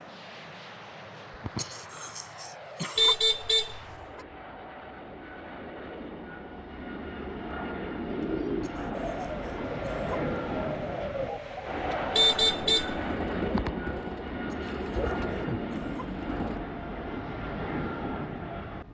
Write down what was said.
(no speech)